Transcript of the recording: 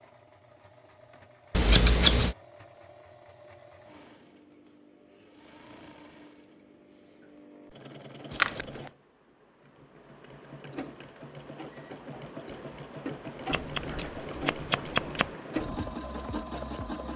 (no speech)